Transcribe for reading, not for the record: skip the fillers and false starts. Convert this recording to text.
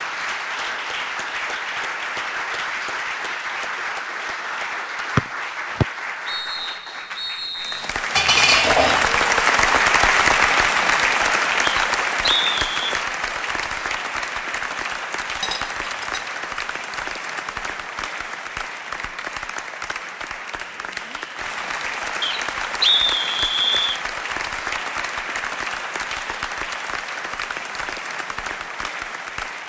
(no speech)